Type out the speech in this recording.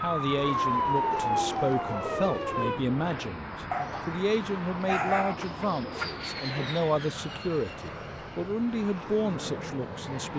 How the agent looked and spoke and felt may be imagined, for the agent had made large advances and had no other security. But Undy had borne such looks and